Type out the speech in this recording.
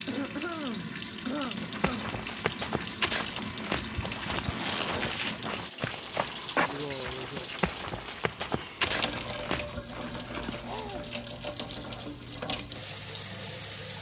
(no speech)